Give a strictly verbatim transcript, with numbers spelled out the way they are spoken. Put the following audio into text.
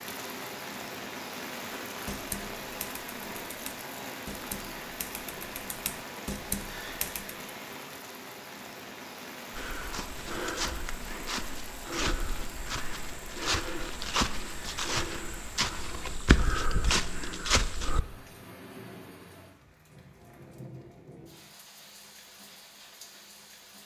(no speech)